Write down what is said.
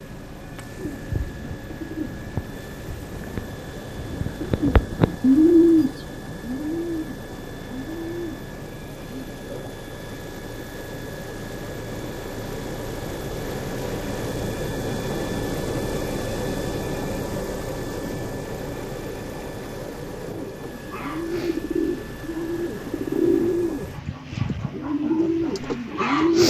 (no speech)